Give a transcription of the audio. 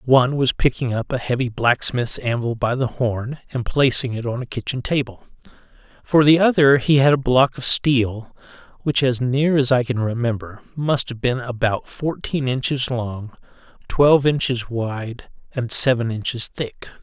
One was picking up a heavy blacksmith's anvil by the horn and placing it on a kitchen table. For the other, he had a block of steel, which, as near as I can remember, must have been about 14 inches long, 12 inches wide, and 7 inches thick.